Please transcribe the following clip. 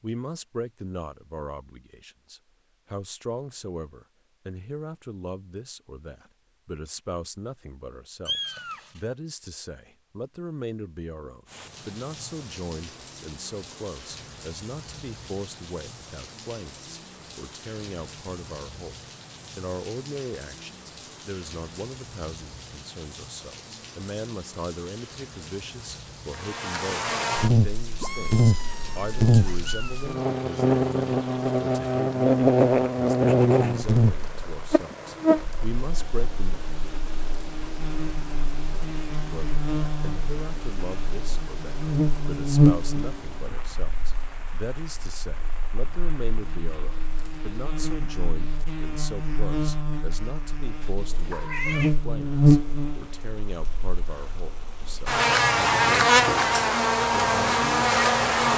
We must break the knot of our obligations, how strong soever, and hereafter love this or that, but espouse nothing but ourselves. That is to say, let the remainder be our own, but not so joined and so close as not to be forced away without flaying us, or tearing out part of our whole. In our ordinary actions, there is not one of 1,000 that concerns ourselves. A man must either imitate the vicious, or hate them both, dangerous things, either to resemble them because they are wicked, or to hate many because they are resembling to ourselves. We must break the knot, and hereafter love this or that, but espouse nothing but ourselves. That is to say, let the remainder be our own, but not so joined and so close as not to be forced away without flaying us, or tearing out part of our whole.